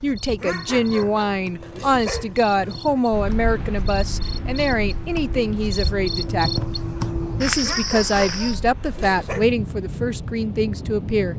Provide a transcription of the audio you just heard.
You take a genuine, honest-to-God, homo Americanibus, and there ain't anything he's afraid to tackle. This is because I've used up the fat waiting for the first green things to appear.